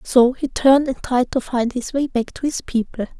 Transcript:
So he turned and tried to find his way back to his people.